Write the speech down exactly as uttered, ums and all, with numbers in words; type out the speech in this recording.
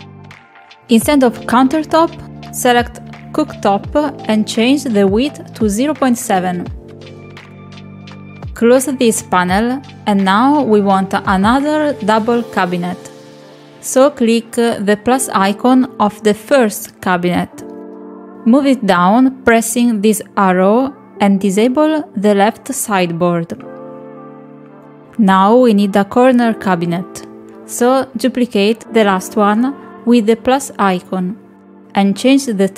Instead of countertop, select cooktop and change the width to zero point seven. Close this panel, and now we want another double cabinet. So click the plus icon of the first cabinet. Move it down, pressing this arrow, and disable the left sideboard. Now we need a corner cabinet, so duplicate the last one with the plus icon and change the